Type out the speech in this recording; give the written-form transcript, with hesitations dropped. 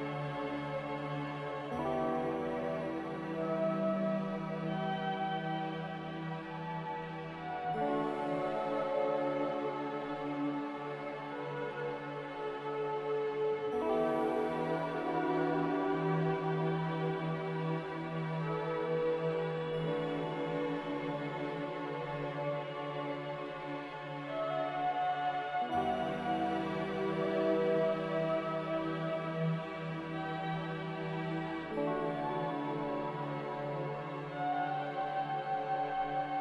(no speech)